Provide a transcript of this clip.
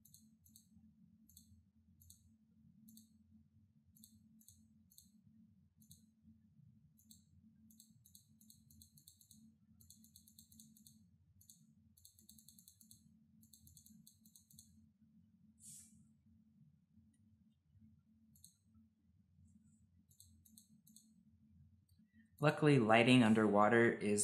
Luckily, lighting underwater is